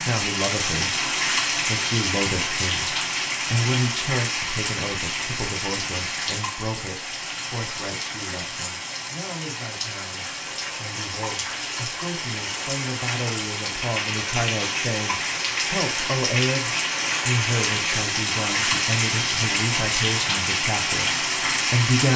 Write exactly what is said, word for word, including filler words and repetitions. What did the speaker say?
Yeah, we love it here. Let's do Lotus King. And when he chose to take an oath of triple divorces, and he broke it, forthright she left him. Now is thy time. And behold, a scorpion stung the battery in the palm, and he cried out, saying, Help, O Aed! We heard his sharply drawn, she ended his recitation of the chapter, and began